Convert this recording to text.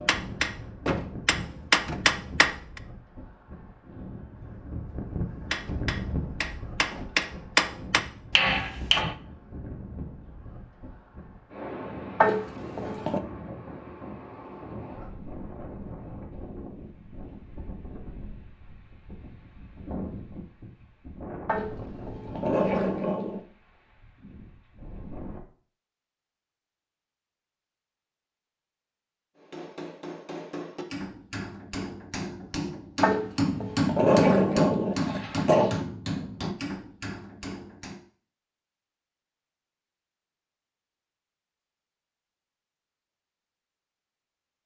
(no speech)